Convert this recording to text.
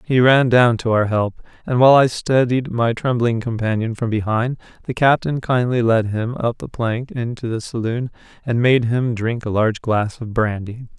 He ran down to our help, and while I steadied my trembling companion from behind, the captain kindly led him up the plank into the saloon and made him drink a large glass of brandy.